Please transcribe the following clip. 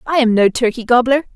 I am no turkey gobbler.